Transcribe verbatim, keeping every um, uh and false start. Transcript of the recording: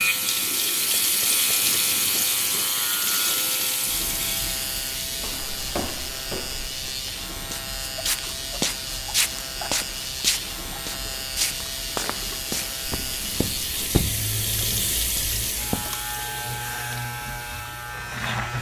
(no speech)